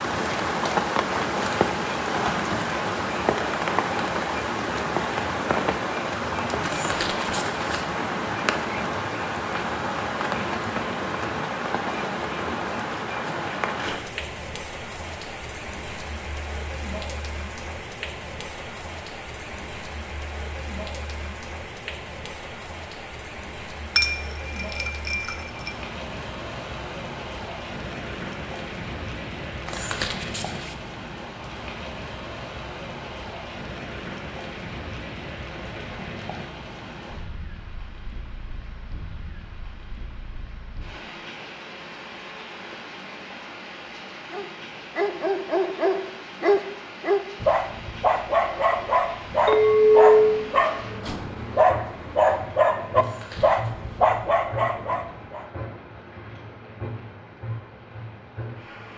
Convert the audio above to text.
(no speech)